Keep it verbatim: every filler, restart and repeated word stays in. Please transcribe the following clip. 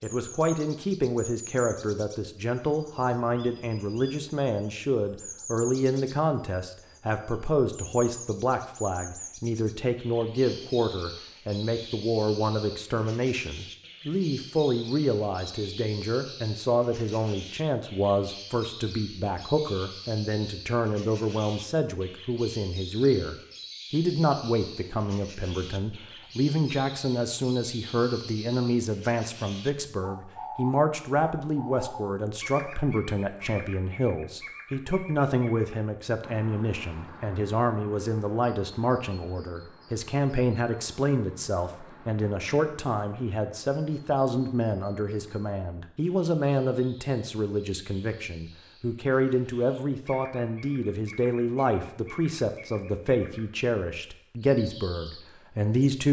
It was quite in keeping with his character that this gentle, high-minded, and religious man should, early in the contest, have proposed to hoist the black flag, neither take nor give quarter, and make the war one of extermination. Lee fully realized his danger, and saw that his only chance was, first to beat back Hooker, and then to turn and overwhelm Sedgwick, who was in his rear. He did not wait the coming of Pemberton. Leaving Jackson as soon as he heard of the enemy's advance from Vicksburg, he marched rapidly westward and struck Pemberton at Champion Hills. He took nothing with him except ammunition, and his army was in the lightest marching order. His campaign had explained itself, and in a short time he had seventy thousand men under his command. He was a man of intense religious conviction, who carried into every thought and deed of his daily life the precepts of the faith he cherished. Gettysburg, and these two